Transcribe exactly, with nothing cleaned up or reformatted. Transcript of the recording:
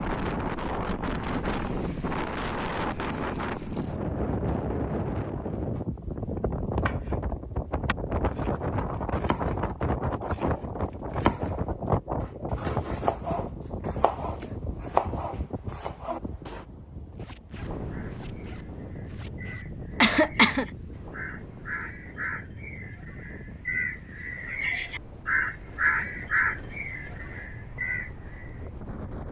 (no speech)